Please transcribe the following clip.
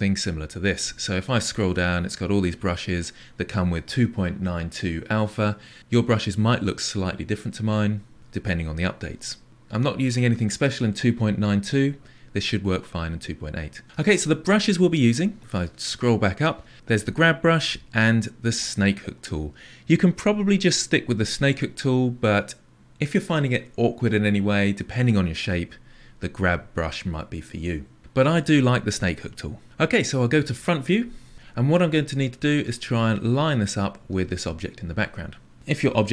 thing similar to this. So if I scroll down, it's got all these brushes that come with 2.92 alpha. Your brushes might look slightly different to mine, depending on the updates. I'm not using anything special in 2.92. This should work fine in 2.8. Okay, so the brushes we'll be using, if I scroll back up, there's the grab brush and the snake hook tool. You can probably just stick with the snake hook tool, but if you're finding it awkward in any way, depending on your shape, the grab brush might be for you. But I do like the snake hook tool. Okay, so I'll go to front view, and what I'm going to need to do is try and line this up with this object in the background. If your object